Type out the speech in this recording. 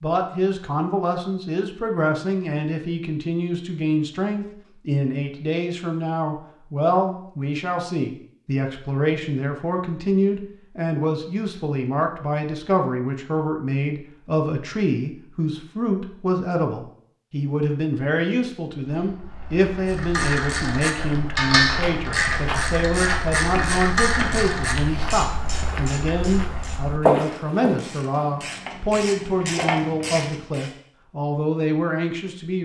but his convalescence is progressing, and if he continues to gain strength in 8 days from now, well, we shall see. The exploration therefore continued and was usefully marked by a discovery which Herbert made of a tree whose fruit was edible. He would have been very useful to them if they had been able to make him turn traitor. But the sailor had not gone 50 paces when he stopped, and again, uttering a tremendous hurrah, pointed toward the angle of the cliff, although they were anxious to be